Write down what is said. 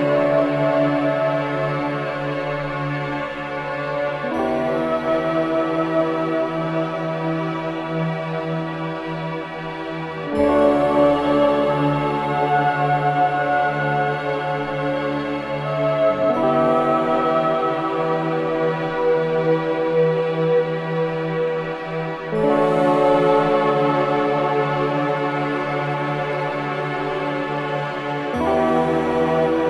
(no speech)